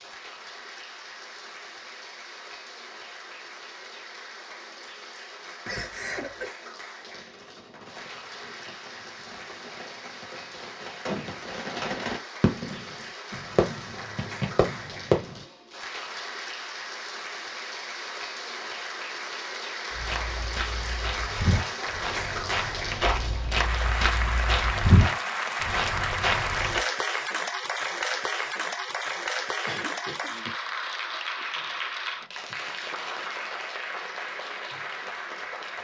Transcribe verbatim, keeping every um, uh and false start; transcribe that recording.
(no speech)